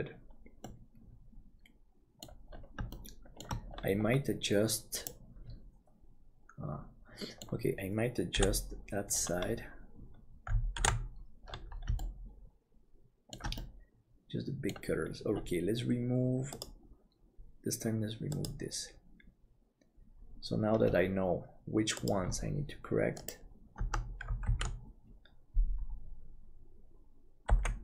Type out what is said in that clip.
I might adjust. Okay, I might adjust that side. Just the big colors. Okay, let's remove. This time, let's remove this. So now that I know which ones I need to correct,